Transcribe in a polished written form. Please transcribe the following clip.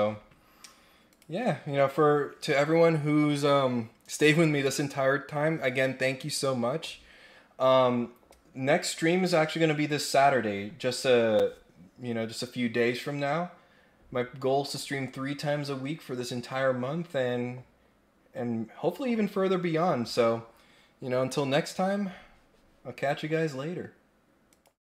So yeah, you know, to everyone who's stayed with me this entire time, again, thank you so much. Next stream is actually going to be this Saturday, just a few days from now. My goal is to stream 3 times a week for this entire month, and hopefully even further beyond. So, you know, until next time, I'll catch you guys later.